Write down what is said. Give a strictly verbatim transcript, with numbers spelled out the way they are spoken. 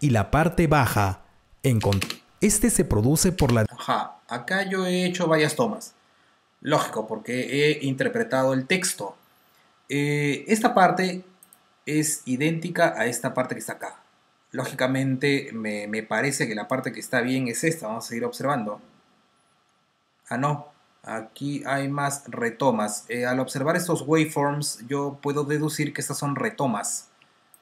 y la parte baja en este se produce por la... Ajá, acá yo he hecho varias tomas. Lógico, porque he interpretado el texto. Eh, esta parte es idéntica a esta parte que está acá. Lógicamente me, me parece que la parte que está bien es esta. Vamos a seguir observando. Ah, no. Aquí hay más retomas. Eh, al observar estos waveforms yo puedo deducir que estas son retomas.